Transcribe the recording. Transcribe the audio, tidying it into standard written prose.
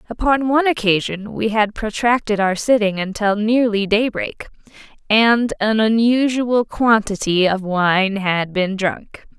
Upon one occasion, we had protracted our sitting until nearly daybreak, and an unusual quantity of wine had been drunk.